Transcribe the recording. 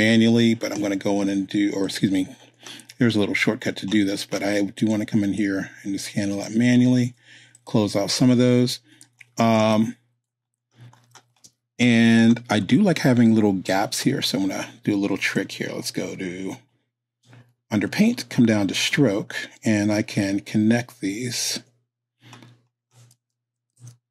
manually, but I'm going to go in and there's a little shortcut to do this, but I do want to come in here and just handle that manually, close off some of those. And I do like having little gaps here. So I'm going to do a little trick here. Let's go to under paint, come down to stroke, and I can connect these